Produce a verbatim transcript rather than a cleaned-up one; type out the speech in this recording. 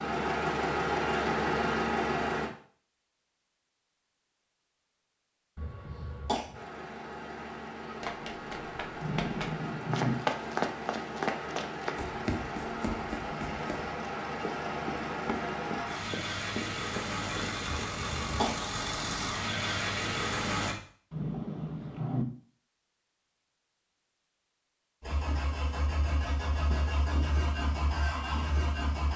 (no speech)